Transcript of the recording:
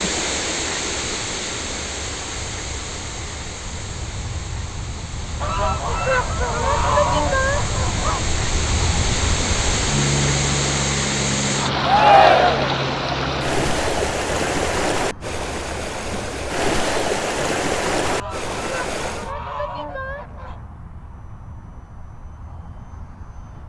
(no speech)